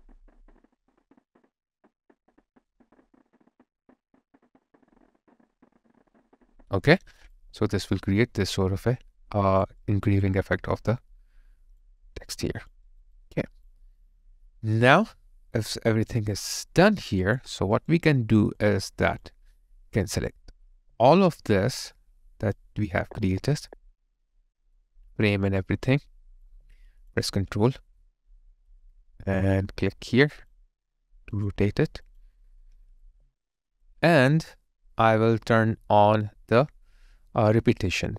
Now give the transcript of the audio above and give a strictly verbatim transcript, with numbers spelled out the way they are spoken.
Okay, so this will create this sort of a uh, engraving effect of the text here. Okay, now if everything is done here, so what we can do is that we can select all of this that we have created, frame and everything, press Control and click here to rotate it, and I will turn on the uh, repetition.